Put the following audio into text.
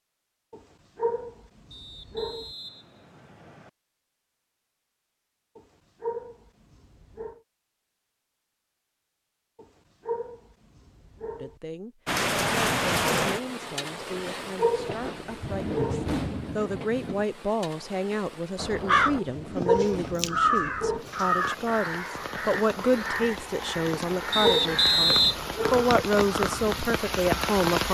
The thing and stark uprightness, though the great white balls hang out with a certain freedom from the newly grown shoots, cottage gardens. But what good taste it shows on the cottager's part, for what rose is so perfectly at home upon